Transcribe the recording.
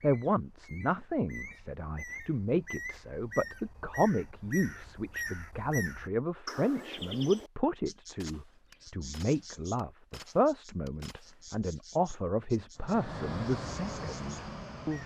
"There wants nothing," said I, "to make it so, but the comic use which the gallantry of a Frenchman would put it to make love the first moment, and an offer of his person the second."